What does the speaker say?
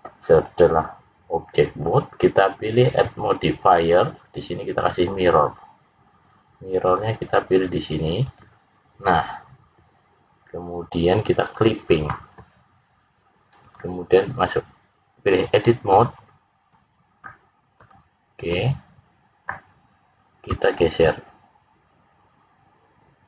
Setelah object mode, kita pilih add modifier. Di sini kita kasih mirror. Mirrornya kita pilih di sini. Nah, kemudian kita clipping. Kemudian masuk, pilih edit mode. Oke, kita geser.